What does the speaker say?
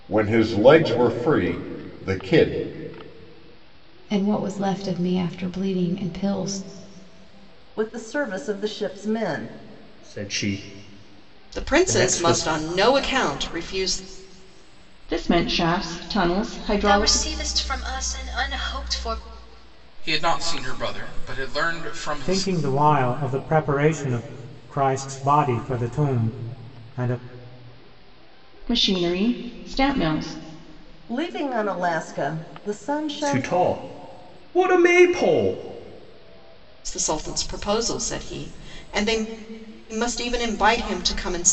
When his legs were free, the kid. And what was left of me after bleeding and pills? With the service of the ship's men, said she. The princess must on no account refuse. This meant shafts, tunnels, hydraulics. Thou receivest from us an unhoped for. He had not seen her brother, but had learned from his. Thinking the while of the preparation of Christ's body for the tomb, and of machinery, stamp mills. Leaving Unalaska, the sun shone. Too tall. What a maypole! It's the Sultan's proposal, said he, and they must even invite him to come and